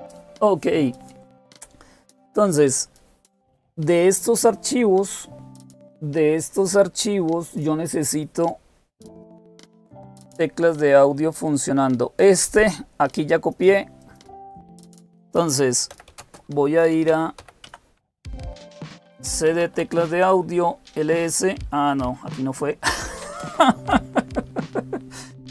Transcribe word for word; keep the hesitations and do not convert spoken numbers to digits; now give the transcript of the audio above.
Ok, entonces de estos archivos, de estos archivos yo necesito teclas de audio funcionando. Este aquí ya copié, entonces voy a ir a C D teclas de audio, L S, ah no, aquí no fue.